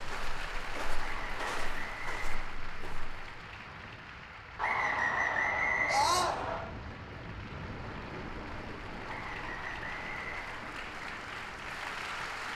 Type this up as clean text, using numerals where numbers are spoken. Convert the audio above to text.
(no speech)